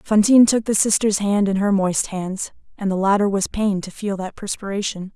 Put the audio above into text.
Fantine took the sister's hand in her moist hands, and the latter was pained to feel that perspiration.